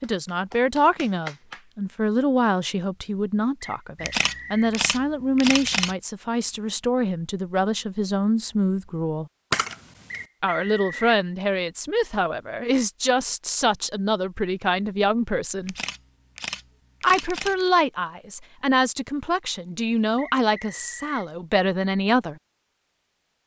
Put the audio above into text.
It does not bear talking of." And for a little while she hoped he would not talk of it, and that a silent rumination might suffice to restore him to the relish of his own smooth gruel. "Our little friend Harriet Smith, however, is just such another pretty kind of young person." "I prefer light eyes, and as to complexion, do you know, I like a sallow better than any other."